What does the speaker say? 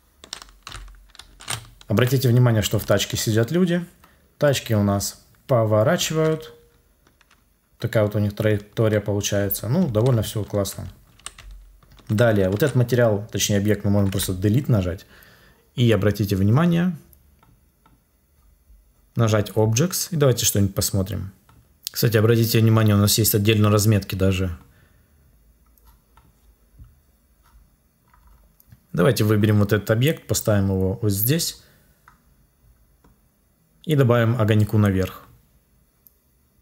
Обратите внимание, что в тачке сидят люди. Тачки у нас поворачивают. Такая вот у них траектория получается. Ну, довольно все классно. Далее, вот этот материал, точнее объект, мы можем просто Delete нажать. И обратите внимание, нажать Objects. И давайте что-нибудь посмотрим. Кстати, обратите внимание, у нас есть отдельно разметки даже. Давайте выберем вот этот объект, поставим его вот здесь. И добавим огоньку наверх.